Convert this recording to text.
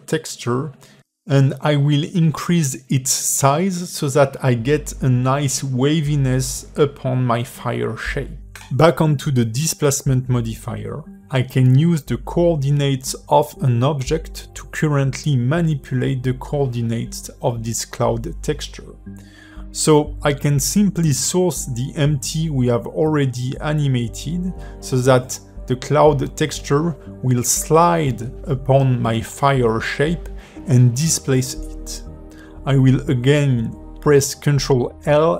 texture, and I will increase its size so that I get a nice waviness upon my fire shape. Back onto the displacement modifier, I can use the coordinates of an object to currently manipulate the coordinates of this cloud texture. So I can simply source the empty we have already animated so that the cloud texture will slide upon my fire shape and displace it. I will again press Ctrl L